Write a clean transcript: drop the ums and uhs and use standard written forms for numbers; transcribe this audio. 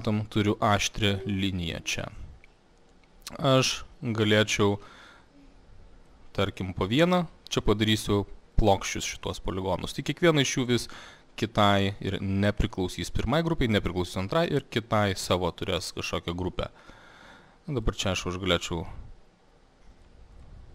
Turiu aštrią liniją čia. Aš galėčiau, tarkim, po vieną, čia padarysiu plokščius šitos poligonus. Tai kiekviena iš jų vis kitai ir nepriklausys pirmai grupiai, nepriklausys antrai ir kitai savo turės kažkokią grupę. Dabar čia aš galėčiau